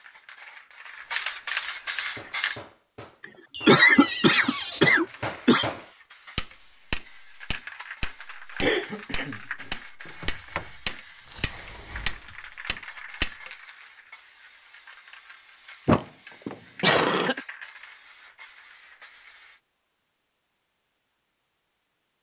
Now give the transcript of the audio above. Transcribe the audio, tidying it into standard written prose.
(no speech)